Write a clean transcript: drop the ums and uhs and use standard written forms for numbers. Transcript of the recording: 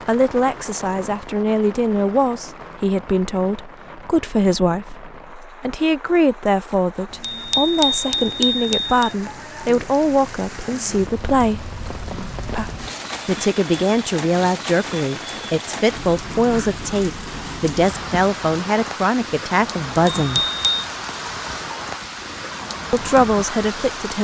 A little exercise after an early dinner was, he had been told, good for his wife, and he agreed therefore that, on their second evening at Baden, they would all walk up and see the play. The ticker began to reel out jerkily, its fitful coils of tape. The desk telephone had a chronic attack of buzzing. Troubles had afflicted him